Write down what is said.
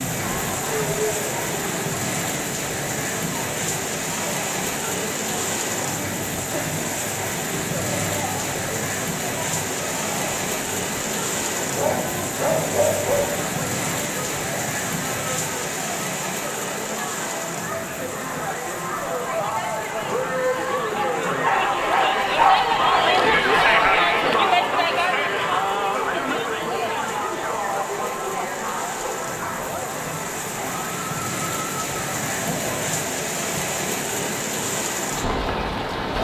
(no speech)